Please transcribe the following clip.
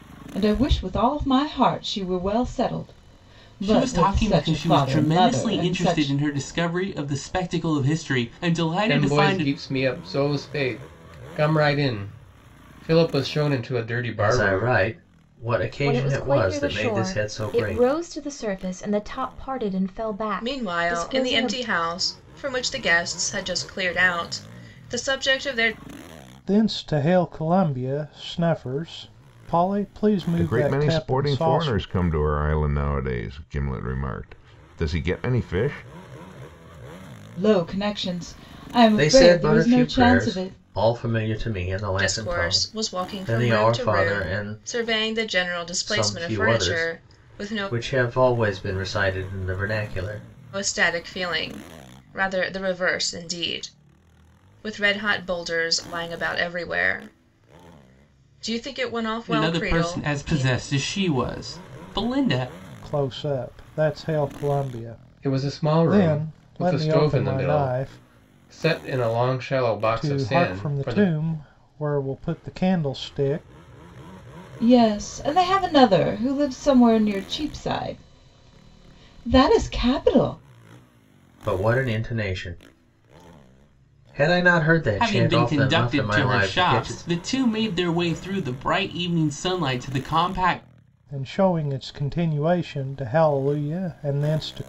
and I wish with all of my heart she were well settled. She was talking because she was tremendously interested in her discovery of the spectacle of history, and delighted to find it. Keeps me up, so is Spade. Come right in. Philip was shown into a dirty bar room. As I write, what occasion it was that made this head so great. It rose to the surface, and the top parted and fell back. Meanwhile, in the empty house, from which the guests had just cleared out, the subject of their... Thence to hail Columbia, Snuffers. Polly, please move that. A great many sporting foreigners come to our island nowadays, Gimlet remarked. Does he get many fish? Low connections. I am afraid there is no chance of it. All familiar to me in the Latin tongue. Discourse was walking from room to room, surveying the general displacement of furniture, with no... which have always been recited in the vernacular. No static feeling. Rather the reverse, indeed. With red-hot boulders lying about everywhere. Do you think it went off well, Creedle? Another person as possessed as she was. Belinda. Close up. That's Hail Columbia. It was a small room, with a stove in the middle, set in a long, shallow box of sand. From the tomb, where we'll put the candlestick. Yes, and they have another, who lives somewhere near Cheapside. That is capital. But what an intonation. Had I not heard that chant often enough in my life to catch it, the two made their way through the bright evening sunlight to the compact, and showing its continuation to Hallelujah, and thence to